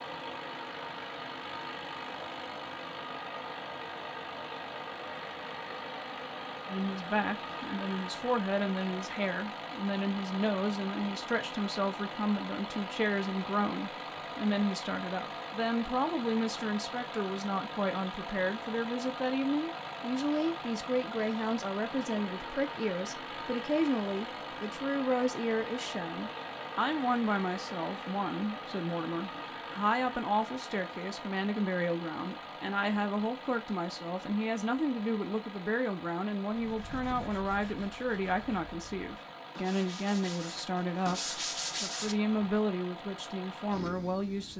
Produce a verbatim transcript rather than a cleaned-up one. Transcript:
in his back, and then in his forehead, and then in his hair, and then in his nose, and then he stretched himself recumbent on two chairs and groaned, and then he started up. Then probably Mister Inspector was not quite unprepared for their visit that evening. Usually, these great greyhounds are represented with prick ears, but occasionally, the true rose ear is shown. I'm one by myself, one, said Mortimer, high up an awful staircase commanding a burial ground, and I have a whole clerk to myself, and he has nothing to do but look at the burial ground, and what he will turn out when arrived at maturity I cannot conceive. Again and again they would have started up, but for the immobility with which the informer, well used to